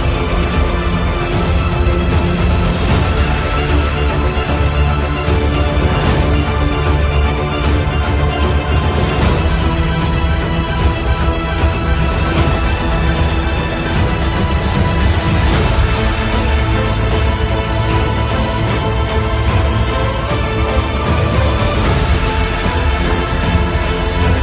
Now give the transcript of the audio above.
(no speech)